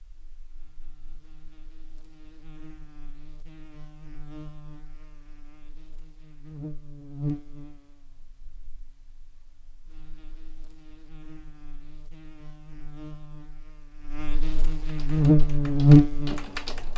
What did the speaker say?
(no speech)